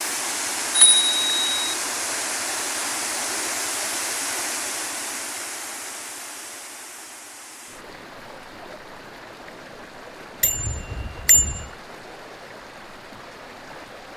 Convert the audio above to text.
(no speech)